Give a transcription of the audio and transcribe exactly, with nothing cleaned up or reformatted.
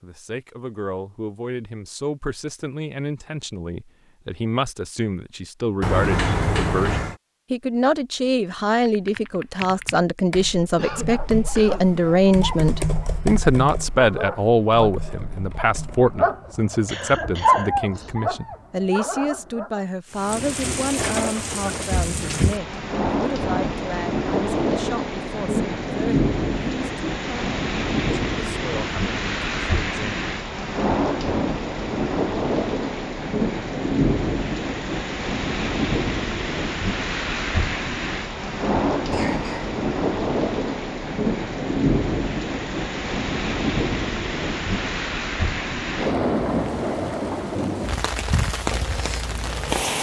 for the sake of a girl who avoided him so persistently and intentionally that he must assume that she still regarded him as a virgin. He could not achieve highly difficult tasks under conditions of expectancy and derangement. Things had not sped at all well with him in the past fortnight since his acceptance of the king's commission. Alicia stood by her father with one arm half around his neck. I would have liked to add, I was in the shop before seven thirty.